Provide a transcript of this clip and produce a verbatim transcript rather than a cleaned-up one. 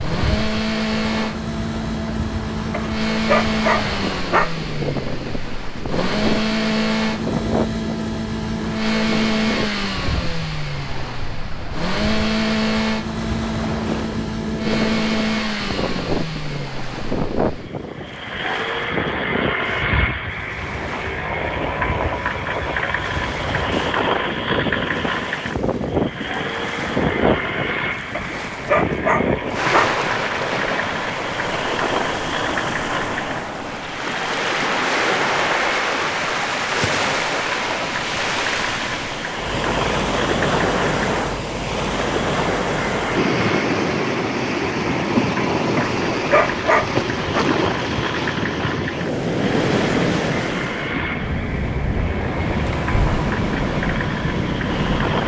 (no speech)